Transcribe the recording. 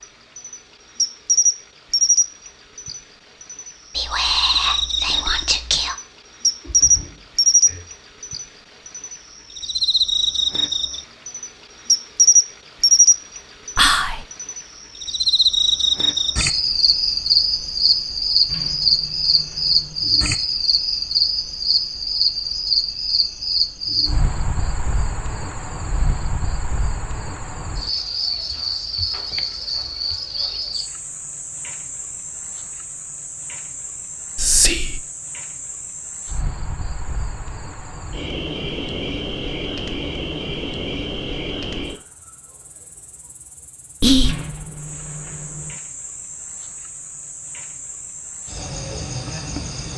Beware, they want to kill.